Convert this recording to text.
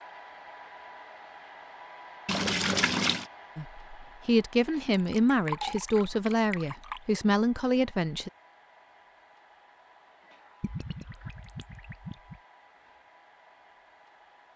He had given him in marriage his daughter Valeria, whose melancholy adventures